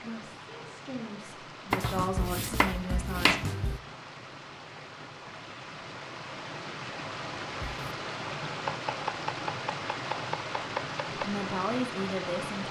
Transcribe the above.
Dolls are singing this time. And the dollies either this